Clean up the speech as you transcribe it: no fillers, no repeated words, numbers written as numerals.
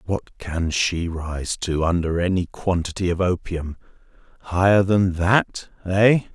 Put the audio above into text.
What can she rise to under any quantity of opium? Higher than that, eh?"